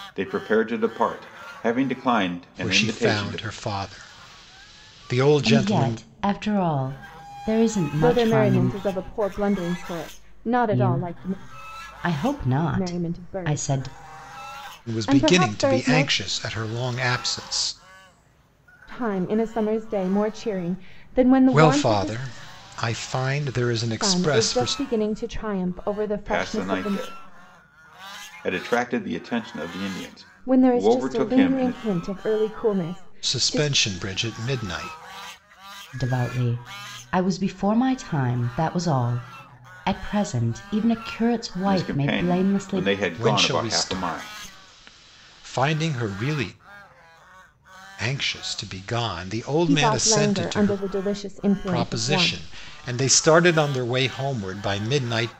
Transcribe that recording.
they prepared to depart, having declined an invitation. Where she found her father. The old gentleman... And yet, after all, there isn't much Brother Merriment is of a poor blundering sort, not at all like... I hope not, I said. He was beginning to be anxious at her long absence. Time in a summer's day more cheering than when the well, Father, I find there is an express for... just beginning to triumph over the freshness of the... had attracted the attention of the Indians, when there is just a lingering hint of early coolness. Suspension bridge at midnight. Devoutly, I was before my time, that was all. At present, even a curate's wife may blamelessly... When they had gone about half a mile. Finding her really anxious to be gone, the old man assented to her proposition, and they started on their way homeward by midnight.